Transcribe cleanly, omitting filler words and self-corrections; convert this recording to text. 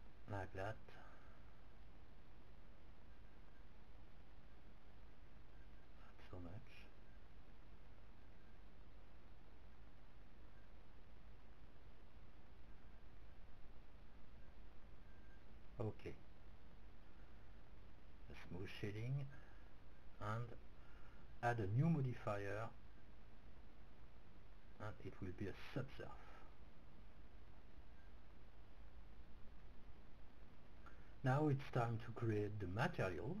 naglad. Not so much. Okay. A smooth shading, and add a new modifier, and it will be a subsurf. Now it's time to create the material.